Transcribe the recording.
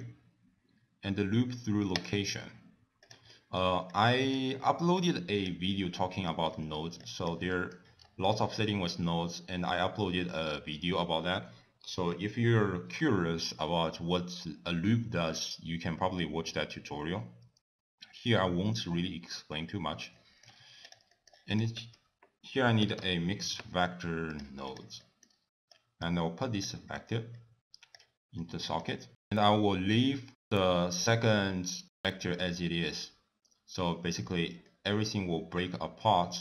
and the loop through location. I uploaded a video talking about nodes, so there are lots of settings with nodes, and I uploaded a video about that. So if you're curious about what a loop does, you can probably watch that tutorial. Here I won't really explain too much. And here I need a mixed vector nodes, and I'll put this vector into socket, and I will leave the second vector as it is. So basically everything will break apart